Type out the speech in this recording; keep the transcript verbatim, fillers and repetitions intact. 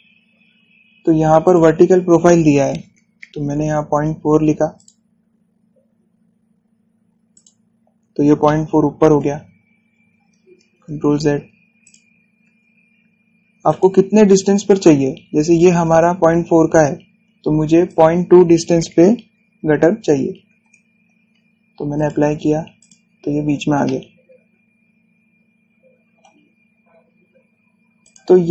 तो यहाँ पर वर्टिकल प्रोफाइल दिया है, तो मैंने यहाँ पॉइंट फोर लिखा, तो ये पॉइंट फोर ऊपर हो गया। Control Z. आपको कितने डिस्टेंस पर चाहिए, जैसे ये हमारा पॉइंट फोर का है, तो मुझे पॉइंट टू डिस्टेंस पे गटर चाहिए, तो मैंने अप्लाई किया, तो ये बीच में आ गया। तो